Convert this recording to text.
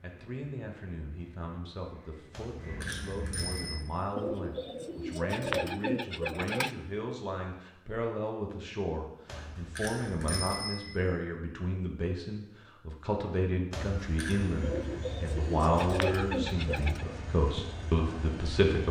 At 3 in the afternoon, he found himself at the foot of a slope more than a mile in length, which ran to the ridge of a range of hills lying parallel with the shore, and forming a monotonous barrier between the basin of cultivated country inland and the wilder scenery of the coast of the Pacific.